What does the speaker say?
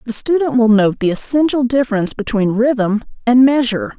The student will note the essential difference between rhythm and measure.